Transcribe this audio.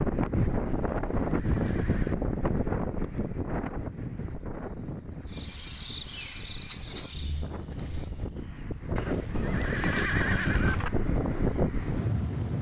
(no speech)